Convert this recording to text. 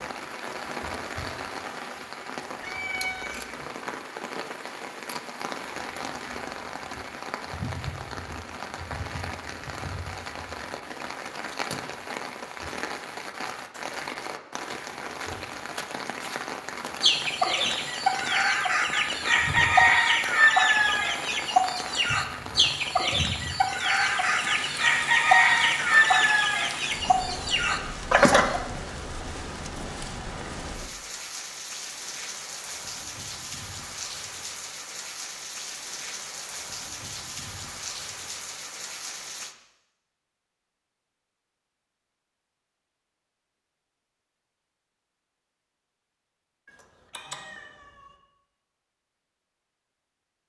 (no speech)